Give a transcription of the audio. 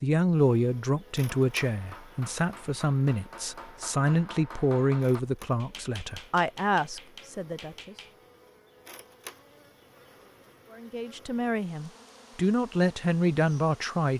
The young lawyer dropped into a chair and sat for some minutes, silently poring over the clerk's letter. "I ask," said the Duchess, "you are engaged to marry him." "Do not let Henry Dunbar try